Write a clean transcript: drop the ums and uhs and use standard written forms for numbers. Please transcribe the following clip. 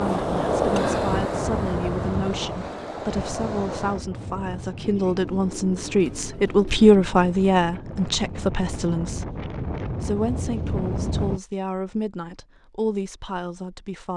Has been inspired suddenly with emotion, but if several thousand fires are kindled at once in the streets, it will purify the air and check the pestilence. So when St. Paul's tolls the hour of midnight, all these piles are to be followed.